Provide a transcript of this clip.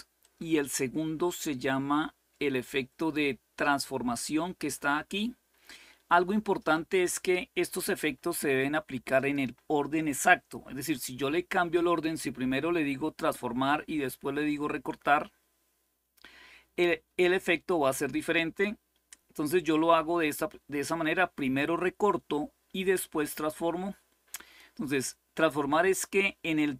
Y el segundo se llama el efecto de transformación que está aquí. Algo importante es que estos efectos se deben aplicar en el orden exacto. Es decir, si yo le cambio el orden, si primero le digo transformar y después le digo recortar, el efecto va a ser diferente. Entonces yo lo hago de esa manera. Primero recorto y después transformo. Entonces transformar es que en el